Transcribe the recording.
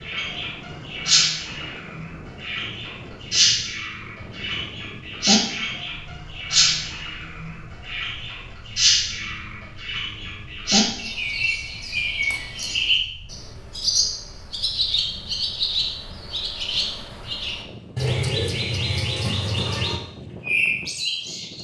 (no speech)